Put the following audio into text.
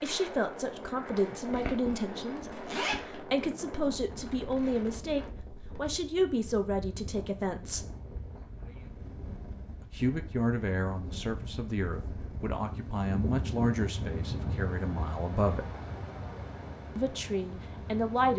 If she felt such confidence in my good intentions, and could suppose it to be only a mistake, why should you be so ready to take offense? A cubic yard of air on the surface of the Earth would occupy a much larger space if carried a mile above it. Of a tree and a lighter